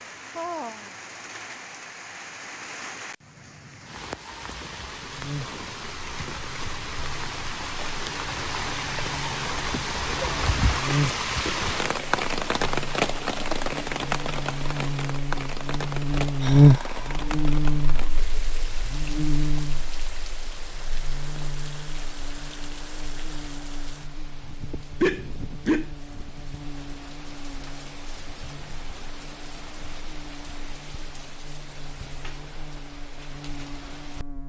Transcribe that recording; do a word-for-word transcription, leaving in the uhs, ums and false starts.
Oh.